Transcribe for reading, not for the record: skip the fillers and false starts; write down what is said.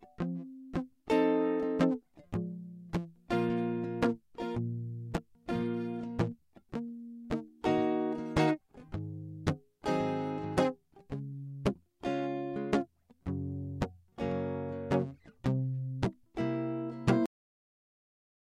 (no speech)